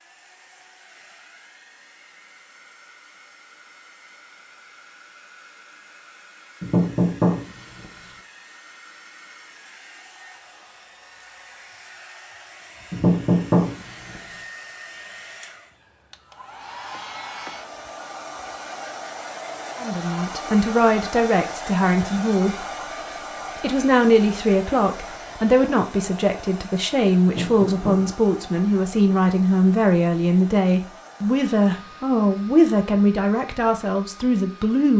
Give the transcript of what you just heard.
And to ride direct to Harrington Hall. It was now nearly 3 o'clock, and they would not be subjected to the shame which falls upon sportsmen who are seen riding home very early in the day. Whither can we direct ourselves through the gloom